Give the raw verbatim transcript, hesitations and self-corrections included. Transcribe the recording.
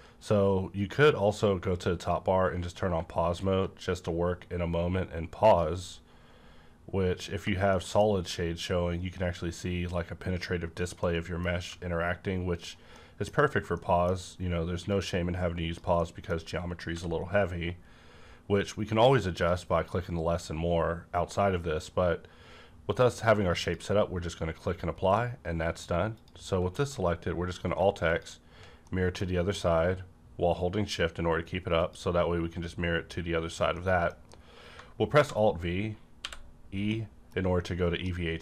So you could also go to the top bar and just turn on pause mode just to work in a moment and pause, which if you have solid shade showing, you can actually see like a penetrative display of your mesh interacting, which is perfect for pause. You know, there's no shame in having to use pause because geometry is a little heavy, which we can always adjust by clicking the less and more outside of this. But with us having our shape set up, we're just going to click and apply, and that's done. So with this selected, we're just going to Alt-X, mirror to the other side while holding shift in order to keep it up, so that way we can just mirror it to the other side of that. We'll press Alt V, E in order to go to E V H